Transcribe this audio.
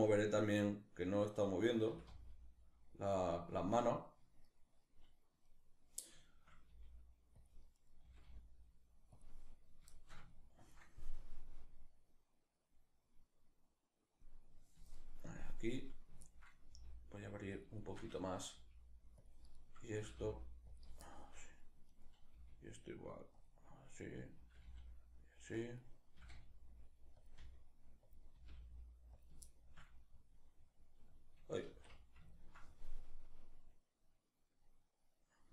Moveré también, que no lo he estado moviendo, las manos. Aquí voy a abrir un poquito más. Y esto. Y esto igual. Así. Y así. Ay.